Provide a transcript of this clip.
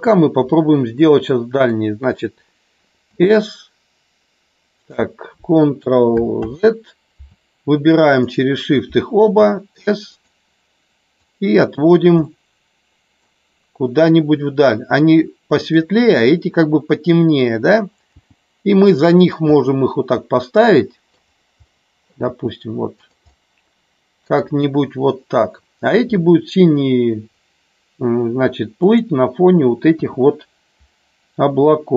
Мы попробуем сделать сейчас дальний. Значит, S. Так, Ctrl-Z. Выбираем через Shift их оба. S. И отводим куда-нибудь вдаль. Они посветлее, а эти как бы потемнее, да? И мы за них можем их вот так поставить. Допустим, вот. Как-нибудь вот так. А эти будут синие, значит, плыть на фоне вот этих вот облаков.